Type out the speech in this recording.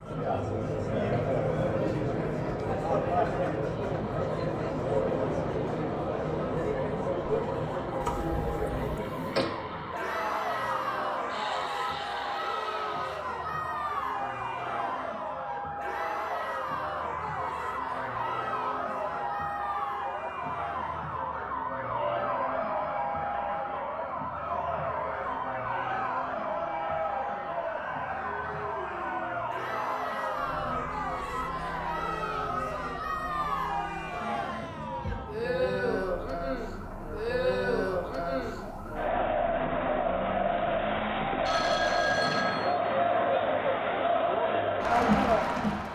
(no speech)